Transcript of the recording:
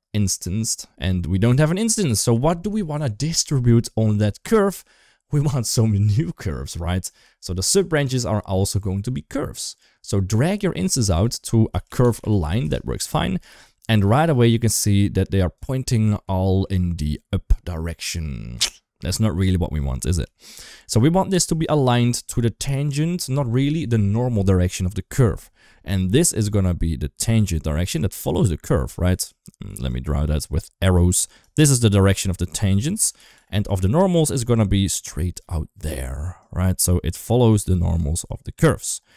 instanced, and we don't have an instance. So what do we want to distribute on that curve? We want some new curves, right? So the sub-branches are also going to be curves. So drag your instance out to a curve line, that works fine. And right away you can see that they are pointing all in the up direction. That's not really what we want, is it? So we want this to be aligned to the tangent, not really the normal direction of the curve. And this is gonna be the tangent direction that follows the curve, right? Let me draw that with arrows. This is the direction of the tangents, and of the normals is gonna be straight out there, right? So it follows the normals of the curves.